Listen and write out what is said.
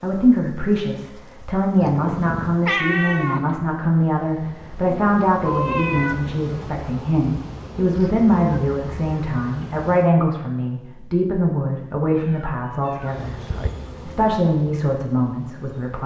I would think her capricious, telling me I must not come this evening and I must not come the other, but I found out they were the evenings when she was expecting him. He was within my view at the same time, at right angles from me, deep in the wood, away from the paths altogether. Especially in these sorts of moments, was the reply.